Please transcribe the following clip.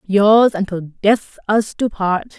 yours until death us do part.